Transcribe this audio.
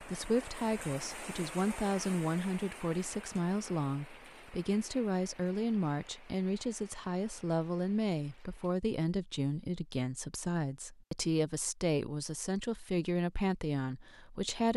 The swift Tigris, which is 1,146 miles long, begins to rise early in March and reaches its highest level in May. Before the end of June, it again subsides. The deity of a state was a central figure in a pantheon, which had